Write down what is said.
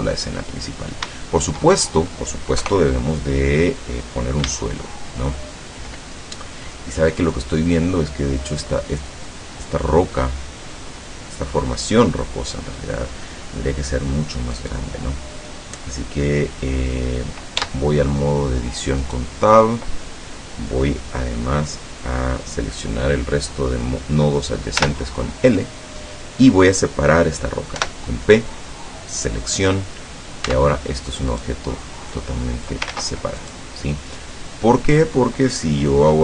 la escena principal. Por supuesto debemos de poner un suelo, ¿no? Y sabe que lo que estoy viendo es que de hecho esta roca, esta formación rocosa en realidad tendría que ser mucho más grande, ¿no? Así que voy al modo de edición con Tab, voy además a seleccionar el resto de nodos adyacentes con L y voy a separar esta roca con P, selección, y ahora esto es un objeto totalmente separado, ¿sí? ¿Por qué? Porque si yo hago